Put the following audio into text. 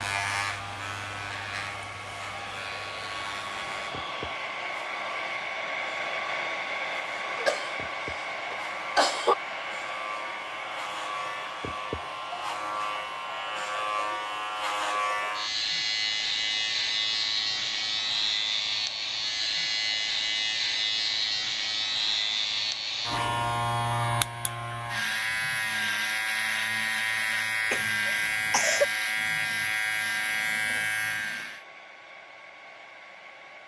(no speech)